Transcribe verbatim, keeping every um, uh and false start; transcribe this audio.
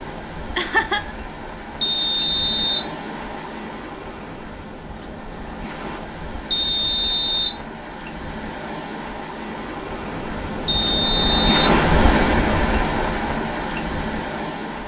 (no speech)